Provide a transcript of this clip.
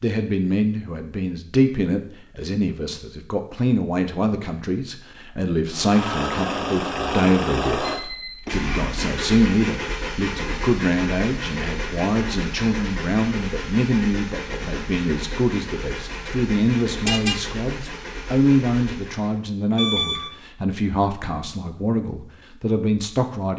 There had been men who had been as deep in it as any of us that had got clean away to other countries and lived safe and comfortable to the day of their death. Didn't die so soon either. Lived to a good round age and had wives and children round them that never knew but that they'd been as good as the best. Through the endless Murray scrubs, only known to the tribes in the neighbourhood and a few half-castes like Warrigal that had been stock riding